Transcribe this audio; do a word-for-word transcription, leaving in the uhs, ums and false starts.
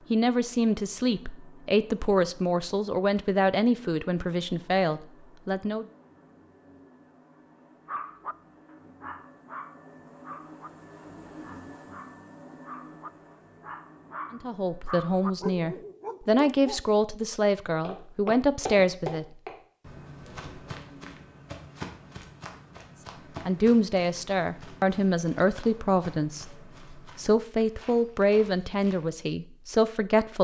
He never seemed to sleep, ate the poorest morsels, or went without any food when provision failed. Let no to hope that home was near. Then I gave scroll to the slave girl, who went upstairs with it, and doomsday astir regarded him as an earthly providence. So faithful, brave, and tender was he, so forgetful